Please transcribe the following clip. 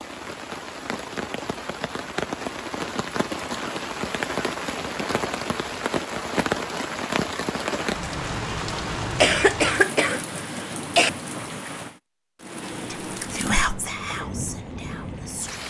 Throughout the house and down the street.